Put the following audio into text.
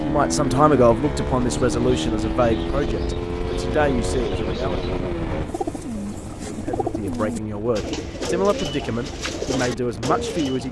might some time ago have looked upon this resolution as a vague project, but today you see it as a reality. You're breaking your word. Similar predicament, he may do as much for you as he